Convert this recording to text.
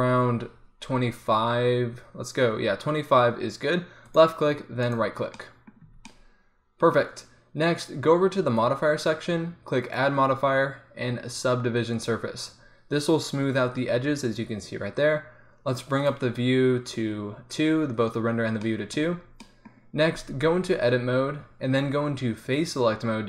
around 25. Let's go. Yeah, 25 is good. Left click, then right click. Perfect. Next, go over to the modifier section, click add modifier and subdivision surface. This will smooth out the edges, as you can see right there. Let's bring up the view to 2, both the render and the view to 2. Next, go into edit mode and then go into phase select mode